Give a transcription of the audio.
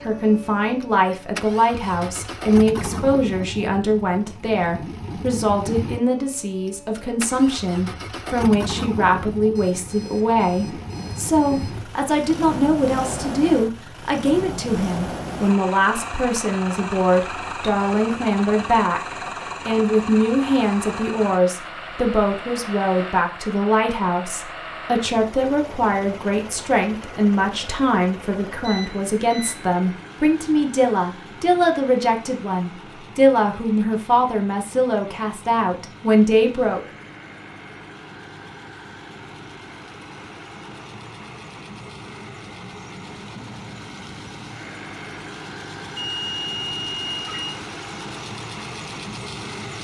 her confined life at the lighthouse and the exposure she underwent there resulted in the disease of consumption, from which she rapidly wasted away. So, as I did not know what else to do, I gave it to him. When the last person was aboard, Darling clambered back, and with new hands at the oars, the boat was rowed back to the lighthouse, a trip that required great strength and much time, for the current was against them. Bring to me Dilla, Dilla the rejected one, Dilla whom her father Masilo cast out. When day broke,